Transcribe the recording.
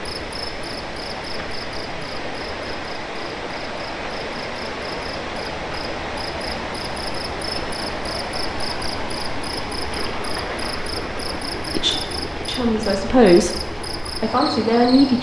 Chums, I suppose. I fancy they're needy